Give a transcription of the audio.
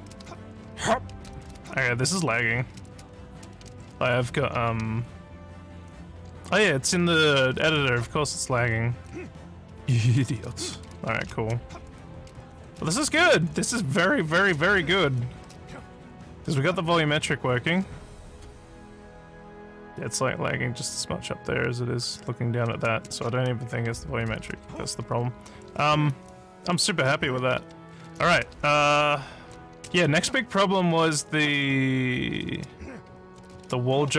Okay, this is lagging. I have got, oh yeah, it's in the editor, of course it's lagging. You idiots. Alright, cool. Well, this is good! This is very, very, very good. Because we got the volumetric working. Yeah, it's like lagging just as much up there as it is looking down at that, so I don't even think it's the volumetric. That's the problem. I'm super happy with that. Alright, yeah, next big problem was the wall jump.